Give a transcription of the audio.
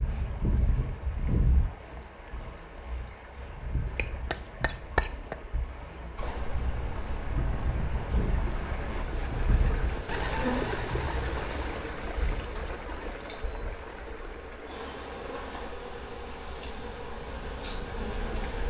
(no speech)